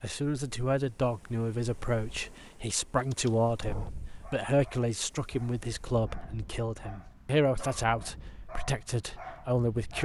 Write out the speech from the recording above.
As soon as the two-headed dog knew of his approach, he sprang toward him, but Hercules struck him with his club and killed him. The hero set out, protected only with